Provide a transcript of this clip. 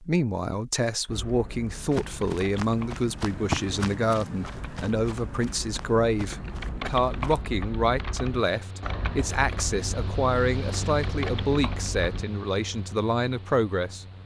Meanwhile, Tess was walking thoughtfully among the gooseberry bushes in the garden and over Prince's grave, cart rocking right and left, its axis acquiring a slightly oblique set in relation to the line of progress.